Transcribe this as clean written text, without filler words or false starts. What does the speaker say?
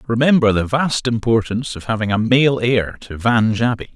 Remember the vast importance of having a male heir to Vange Abbey.